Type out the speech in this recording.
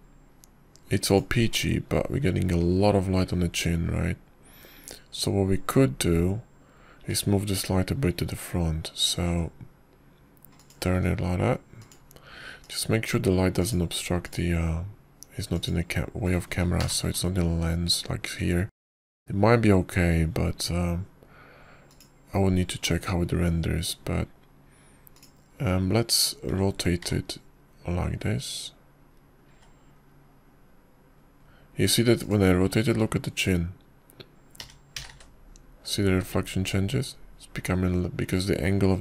It's all peachy, but we're getting a lot of light on the chin, right? So what we could do is move this light a bit to the front. So turn it like that. Just make sure the light doesn't obstruct the, it's not in the way of camera, so it's not in the lens like here. It might be okay, but I will need to check how it renders. But let's rotate it like this. You see that when I rotate it, look at the chin. See the reflection changes? It's becoming, because the angle of